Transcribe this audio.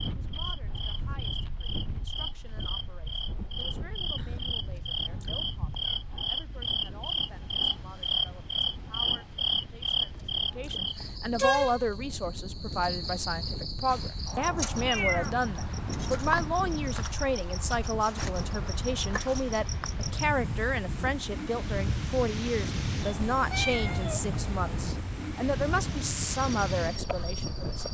It was modern to the highest degree in construction and operation. There was very little manual labor there, no poverty. Every person had all the benefits of modern developments in power, transportation, and communication, and of all other resources provided by scientific progress. The average man would have done that. But my long years of training in psychological interpretation told me that a character and a friendship built during 40 years does not change in 6 months, and that there must be some other explanation for this.